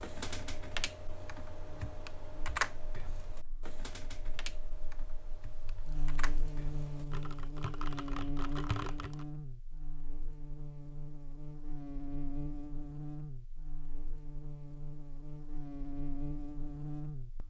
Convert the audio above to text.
(no speech)